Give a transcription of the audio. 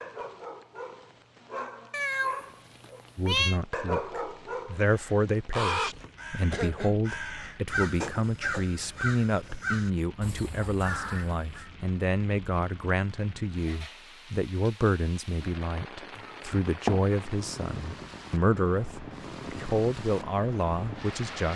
would not look. Therefore they perished. And behold, it will become a tree springing up in you unto everlasting life. And then may God grant unto you that your burdens may be light, through the joy of his Son. Murdereth, behold, will our law, which is just,